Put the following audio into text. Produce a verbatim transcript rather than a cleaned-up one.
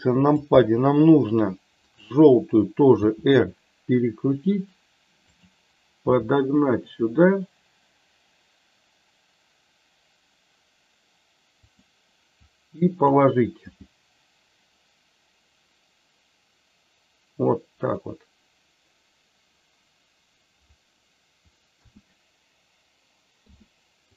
в нампаде нам нужно желтую тоже R перекрутить, подогнать сюда. И положить. Вот так вот.